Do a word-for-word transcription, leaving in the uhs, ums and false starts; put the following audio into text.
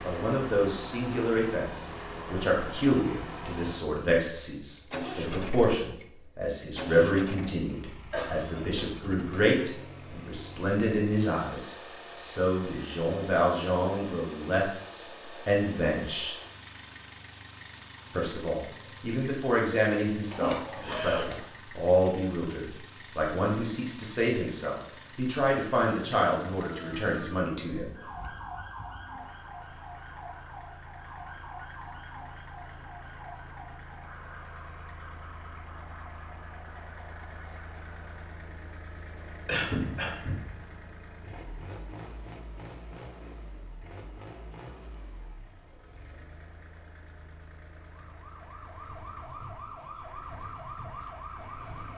are one of those singular effects which are peculiar to this sort of ecstasies, in proportion as his reverie continued. As the Bishop grew great and resplendent in his eyes, so did Jean Valjean grow less and vanish. First of all, even before examining himself and reflecting, all bewildered, like one who seeks to save himself, he tried to find the child in order to return his money to him.